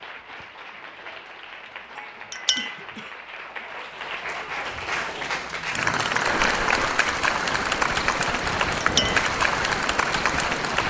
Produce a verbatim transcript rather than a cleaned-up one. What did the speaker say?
(no speech)